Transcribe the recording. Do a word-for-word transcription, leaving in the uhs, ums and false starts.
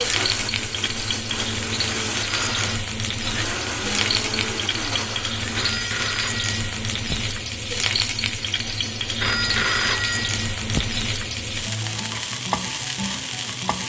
(no speech)